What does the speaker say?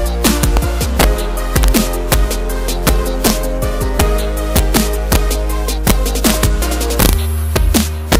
(no speech)